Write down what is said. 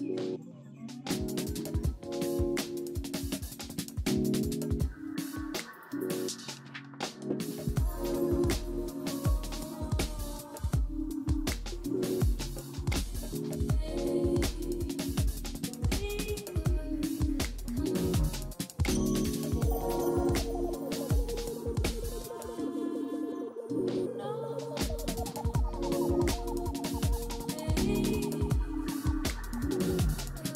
(no speech)